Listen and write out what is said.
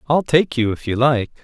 I'll take you if you like.